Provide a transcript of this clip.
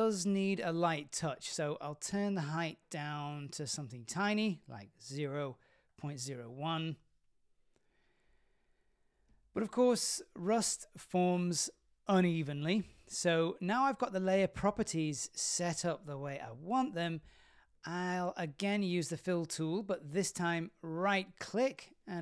does need a light touch, so I'll turn the height down to something tiny, like 0.01. But of course, rust forms unevenly. So now I've got the layer properties set up the way I want them. I'll again use the fill tool, but this time right click and